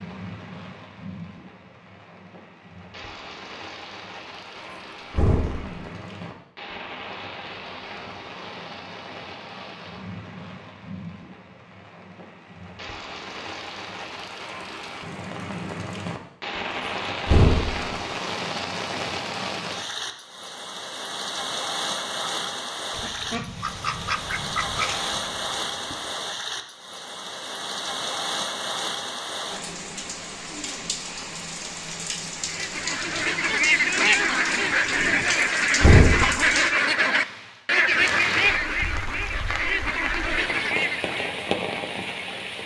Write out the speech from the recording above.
(no speech)